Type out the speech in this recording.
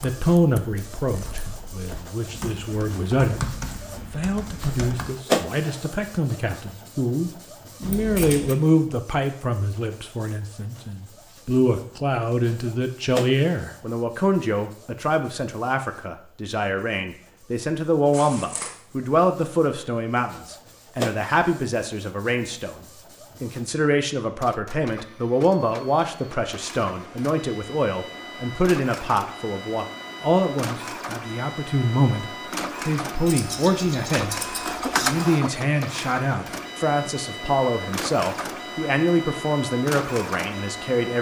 The tone of reproach with which this word was uttered failed to produce the slightest effect on the captain, who merely removed the pipe from his lips for an instant and blew a cloud into the chilly air. When the Wakonjo, a tribe of Central Africa, desire rain, they send to the Wawamba, who dwell at the foot of snowy mountains, and are the happy possessors of a rainstone. In consideration of a proper payment, the Wawamba wash the precious stone, anoint it with oil, and put it in a pot full of water. All at once, at the opportune moment, his pony forging ahead, the Indian's hand shot out. Francis of Paulo himself, who annually performs the miracle of rain and is carried every